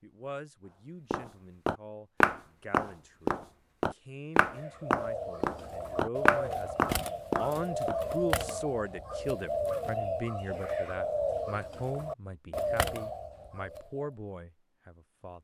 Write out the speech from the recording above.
It was what you gentlemen call gallantry. Came into my home and drove my husband on to the cruel sword that killed him. If I hadn't been here but for that, my home might be happy, my poor boy have a father.